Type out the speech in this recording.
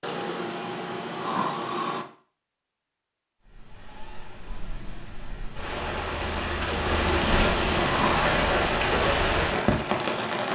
(no speech)